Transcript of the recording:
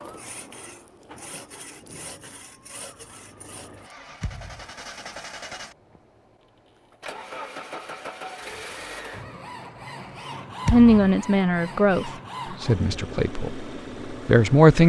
Depending on its manner of growth, said Mr. Claypole. There's more things